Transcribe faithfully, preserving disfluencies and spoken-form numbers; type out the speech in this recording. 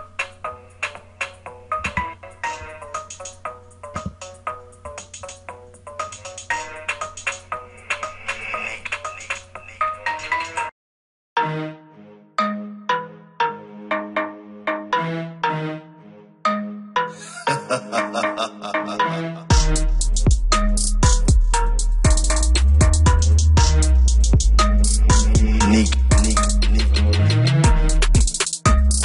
Nick, Nick, Nick.